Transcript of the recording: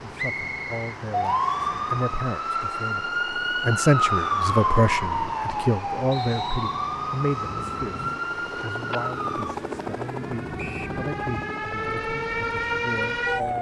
suffer all their lives, and their parents before them. And centuries of oppression had killed all their pity and made them as fierce as wild beasts that only reach how they pleaded to be open and destroy all